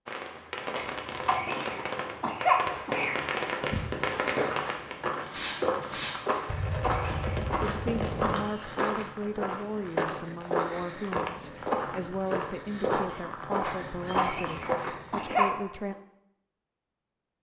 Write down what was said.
This seems to mark out of greater warriors among the Morhoons, as well as to indicate their awful ferocity, which greatly